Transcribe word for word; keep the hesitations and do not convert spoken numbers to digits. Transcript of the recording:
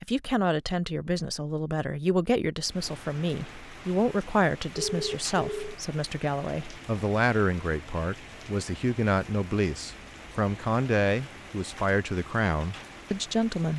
If you cannot attend to your business a little better, you will get your dismissal from me. You won't require to dismiss yourself, said Mister Galloway. Of the latter, in great part, was the Huguenot noblesse, from Condé, who aspired to the crown, gentleman,